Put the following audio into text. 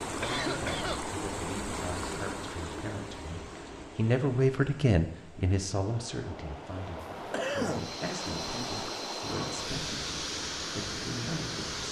He never wavered again in his solemn certainty of finding excellent people who were expected to